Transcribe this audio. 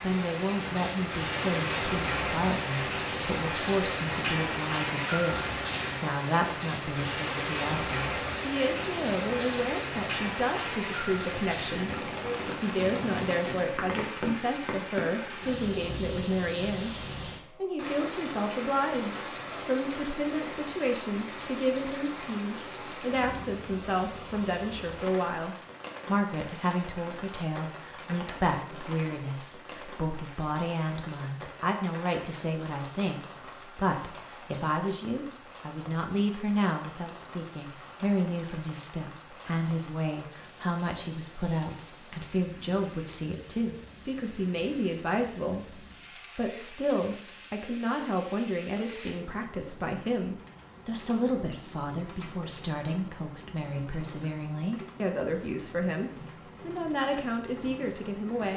Then they won't let me be silly piece of childishness, but will force me to go to a house of theirs. Now that's not the rapidity I see. He is, moreover, aware that she does disapprove the connection. He dares not therefore at present confess to her his engagement with Marianne, and he feels himself obliged, from his dependent situation, to give into her schemes, and absent himself from Devonshire for a while. Margaret, having told her tale, leant back with weariness, both of body and mind. I've no right to say what I think, but if I was you, I would not leave her now without speaking. Harry knew from his step and his way how much he was put out, and feared Job would see it too. Secrecy may be advisable, but still I could not help wondering at its being practiced by him. Just a little bit, father, before starting, coaxed Mary perseveringly. He has other views for him, and on that account is eager to get him away.